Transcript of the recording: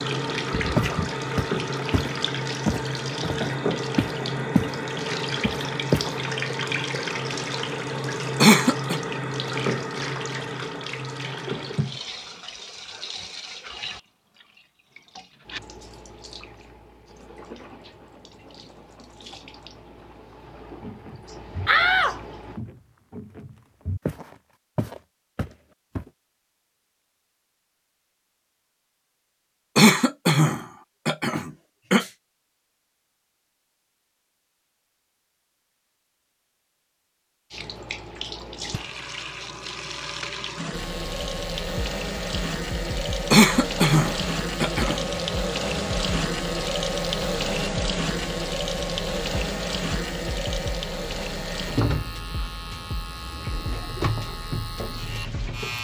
(no speech)